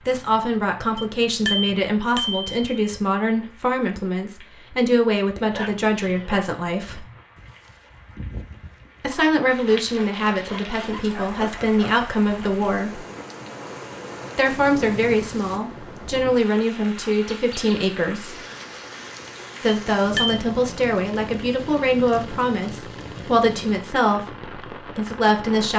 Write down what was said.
This often brought complications and made it impossible to introduce modern farm implements and do away with much of the drudgery of peasant life. A silent revolution in the habits of the peasant people has been the outcome of the war. Their farms are very small, generally running from 2 to 15 acres. Those on the temple stairway like a beautiful rainbow of promise, while the tomb itself is left in the shadow